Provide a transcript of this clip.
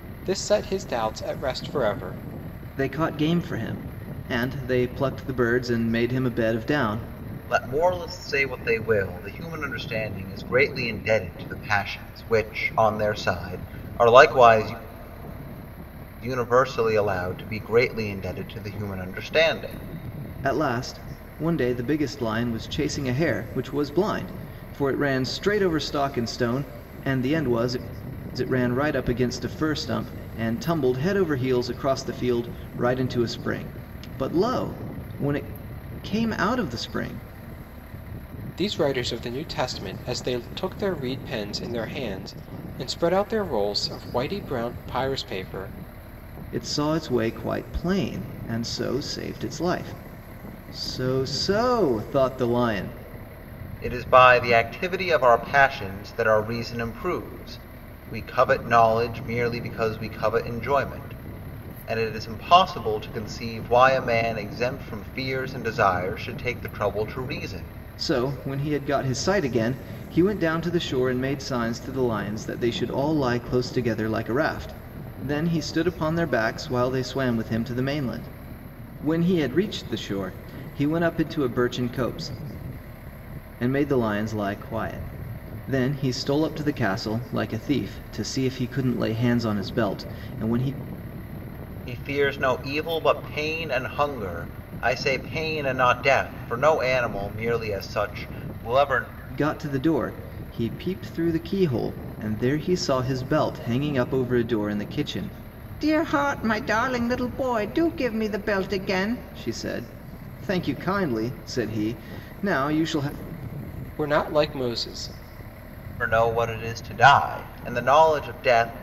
This set his doubts at rest forever. They caught game for him, and they plucked the birds and made him a bed of down. Let moralists say what they will, the human understanding is greatly indebted to the passions, which, on their side, are likewise universally allowed to be greatly indebted to the human understanding. At last, one day the biggest lion was chasing a hare, which was blind, for it ran straight over stock and stone, and the end was it ran right up against a fir stump and tumbled head over heels across the field right into a spring. But lo, when it came out of the spring... These writers of the New Testament, as they took their reed pens in their hands and spread out their rolls of whitey-brown papyrus paper, it saw its way quite plain, and so saved its life. So, thought the lion. It is by the activity of our passions that our reason improves. We covet knowledge merely because we covet enjoyment, and it is impossible to conceive why a man exempt from fears and desires should take the trouble to reason. So, when he had got his sight again, he went down to the shore and made signs to the lions that they should all lie close together like a raft. Then he stood upon their backs while they swam with him to the mainland. When he had reached the shore, he went up into a birchen copse and made the lions lie quiet. Then he stole up to the castle, like a thief, to see if he couldn't lay hands on his belt, and when he fears no evil but pain and hunger. I say pain and not death, for no animal, merely as such, will ever... Got to the door, he peeped through the keyhole, and there he saw his belt hanging up over a door in the kitchen. "Dear heart, my darling little boy, do give me the belt again," she said. "Thank you kindly," said he. "Now you shall have..." We're not like Moses. For know what it is to die, and the knowledge of death